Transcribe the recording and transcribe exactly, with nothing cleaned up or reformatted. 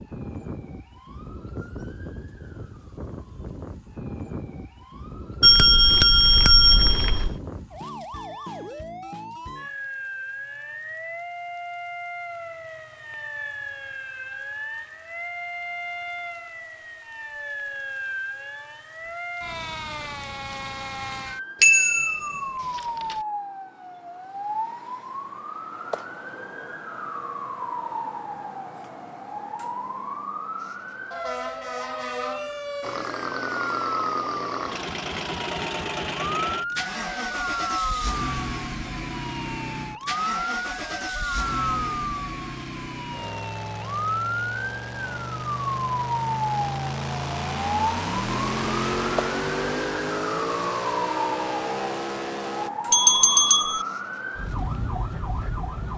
(no speech)